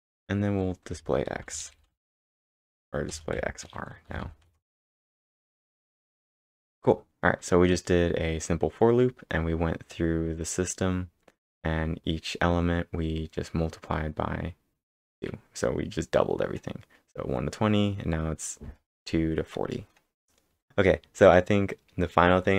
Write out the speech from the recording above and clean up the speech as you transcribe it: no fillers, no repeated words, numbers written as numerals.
And then we'll display X. Or display XR now. Cool. Alright, so we just did a simple for loop, and we went through the system, and each element we just multiplied by 2. So we just doubled everything. So 1 to 20, and now it's 2 to 40. Okay, so I think the final thing